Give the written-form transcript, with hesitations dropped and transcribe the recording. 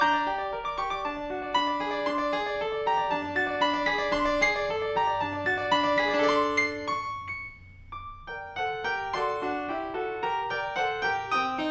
(no speech)